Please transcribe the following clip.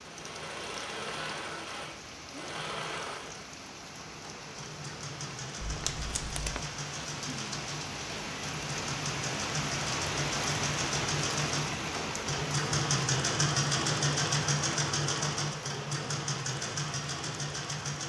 (no speech)